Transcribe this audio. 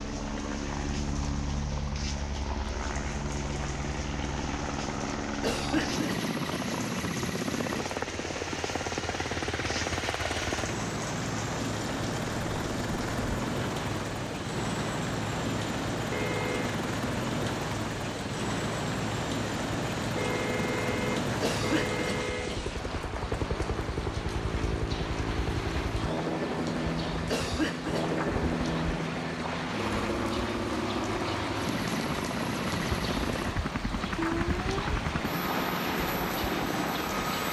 (no speech)